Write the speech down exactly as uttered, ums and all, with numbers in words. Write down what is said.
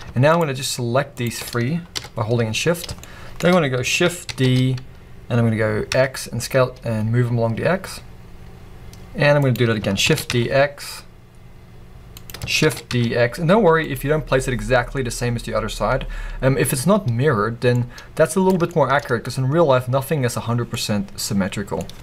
And now I'm going to just select these three by holding in Shift. Then I'm going to go Shift D, and I'm going to go X and scale and move them along the X. And I'm going to do that again, Shift D X, Shift D X. And don't worry if you don't place it exactly the same as the other side. Um, if it's not mirrored, then that's a little bit more accurate, because in real life nothing is one hundred percent symmetrical.